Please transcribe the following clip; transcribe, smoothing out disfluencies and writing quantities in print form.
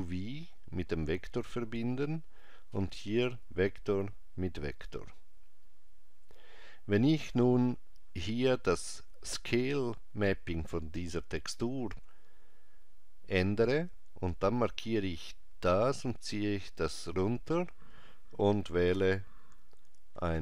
v mit dem Vektor verbinden und hier Vektor mit Vektor. Wenn ich nun hier das Scale Mapping von dieser Textur ändere und dann markiere ich das und ziehe ich das runter und wähle ein